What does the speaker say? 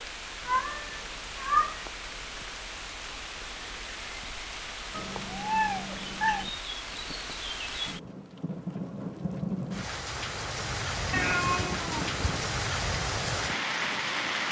(no speech)